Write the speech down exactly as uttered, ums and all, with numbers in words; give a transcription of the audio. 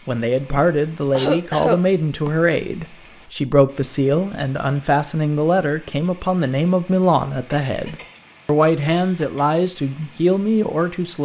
When they had parted, the lady called a maiden to her aid. She broke the seal, and unfastening the letter, came upon the name of Milon at the head. In her white hands it lies to heal me or to slay.